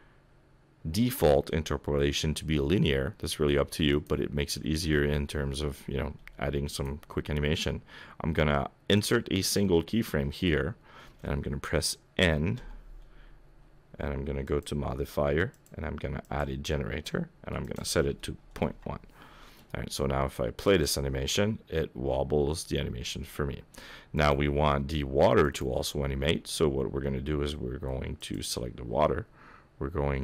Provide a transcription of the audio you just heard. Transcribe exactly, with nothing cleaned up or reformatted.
default interpolation to be linear. That's really up to you, but it makes it easier in terms of, you know, adding some quick animation. I'm gonna insert a single keyframe here, and I'm gonna press N, and I'm gonna go to modifier, and I'm gonna add a generator, and I'm gonna set it to zero point one. All right, so now if I play this animation, it wobbles the animation for me. Now we want the water to also animate, so what we're gonna do is we're going to select the water. We're going